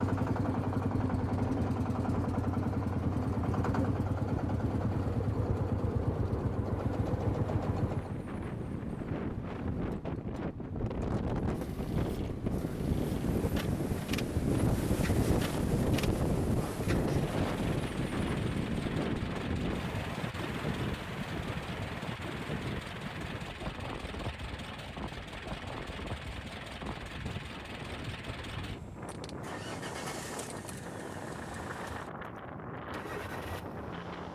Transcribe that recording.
(no speech)